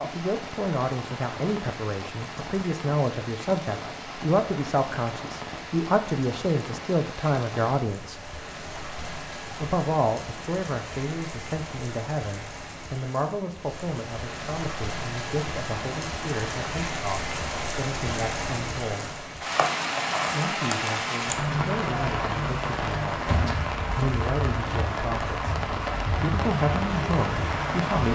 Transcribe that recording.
You go before an audience without any preparation or previous knowledge of your subject, you ought to be self-conscious. You ought to be ashamed to steal the time of your audience. Above all, if joy of our Saviour's ascension into heaven, and the marvelous fulfillment of his promises in the gift of the Holy Spirit at Pentecost, would have been left untold. Matthew, therefore, is very learned in the gift of genealogy, and in the writings of the prophets. Beautiful heavenly book, you shall meet